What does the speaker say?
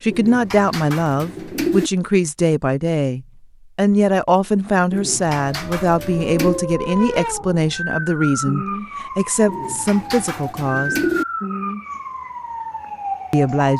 She could not doubt my love, which increased day by day, and yet I often found her sad without being able to get any explanation of the reason, except some physical cause. Be obliged